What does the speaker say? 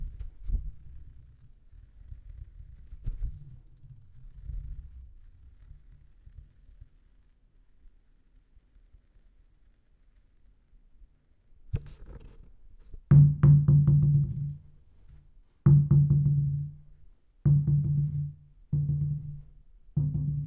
(no speech)